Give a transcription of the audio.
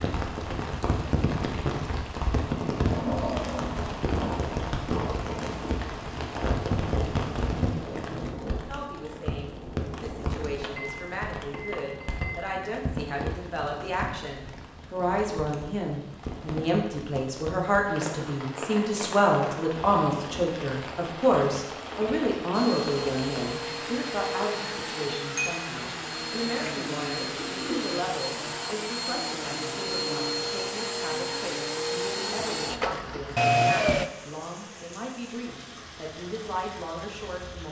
Toffee was saying, "This situation is dramatically good, but I don't see how to develop the action." Her eyes were on him, and the empty place where her heart used to be seemed to swell till it almost choked her. Of course, a really honorable young man would have got out of the situation somehow. An American lawyer, even the level, was reflecting at his table-glass, taking his tablet close and really evidently shocked to discover that, long, it might be brief, that he was life long or short,